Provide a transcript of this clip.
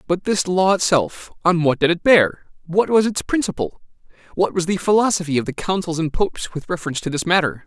But this law itself, on what did it bear? What was its principle? What was the philosophy of the councils and popes with reference to this matter?